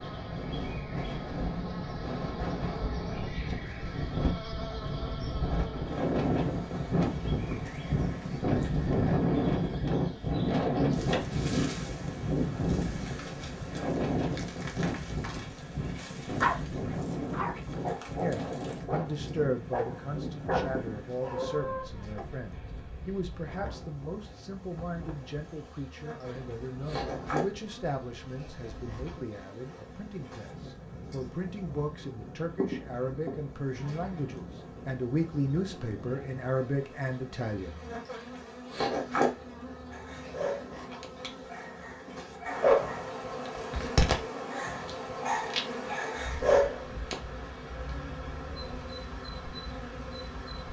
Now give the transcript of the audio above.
Here, undisturbed by the constant chatter of all the servants and their friends, he was perhaps the most simple minded, gentle creature I have ever known. To which establishments has been lately added a printing press, for printing books in the Turkish, Arabic, and Persian languages, and a weekly newspaper in Arabic and Italian.